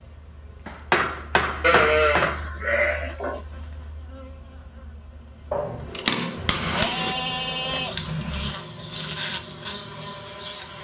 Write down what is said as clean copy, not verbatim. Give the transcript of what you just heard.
(no speech)